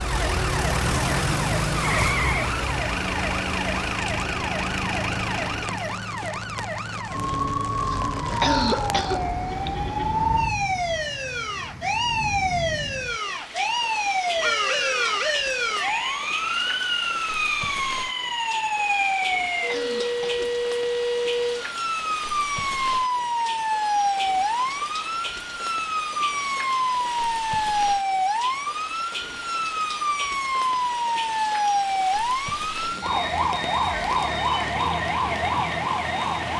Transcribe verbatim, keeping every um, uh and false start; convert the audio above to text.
(no speech)